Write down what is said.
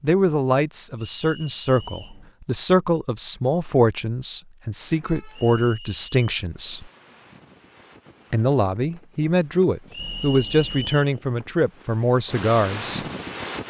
They were the lights of a certain circle, the circle of small fortunes and secret order distinctions. In the lobby, he met Druitt, who was just returning from a trip for more cigars.